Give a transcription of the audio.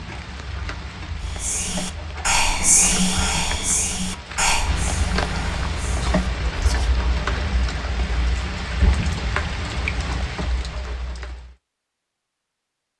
(no speech)